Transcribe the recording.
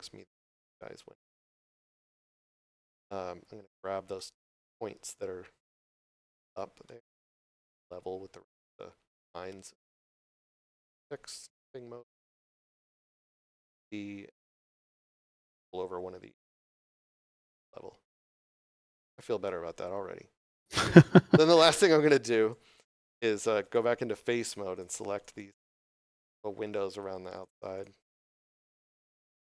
bugs me that you guys went. I'm going to grab those points that are up there, level with the lines. Fix thing mode. Over one of the level. I feel better about that already. Then the last thing I'm going to do is go back into face mode and select these windows around the outside.